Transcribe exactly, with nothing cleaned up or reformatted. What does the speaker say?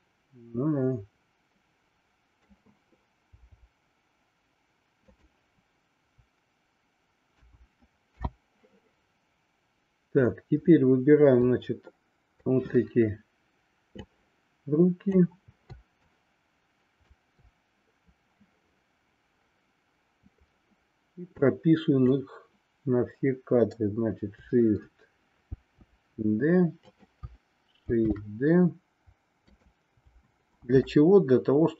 Okay. Так, теперь выбираем, значит, вот эти руки. И прописываем их на все кадры. Значит, Shift D, Shift D. Для чего? Для того, чтобы